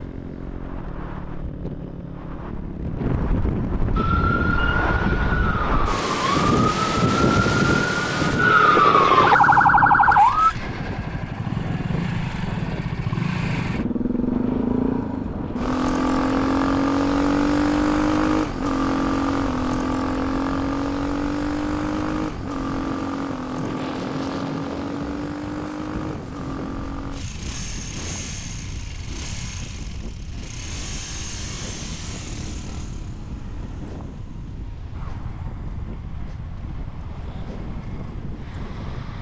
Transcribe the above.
(no speech)